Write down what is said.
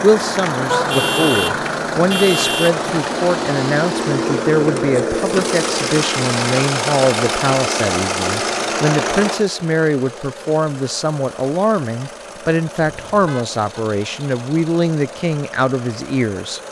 Will Summers, the Fool, one day spread through court an announcement that there would be a public exhibition in the main hall of the palace that evening, when the Princess Mary would perform the somewhat alarming, but in fact harmless operation of wheedling the king out of his ears.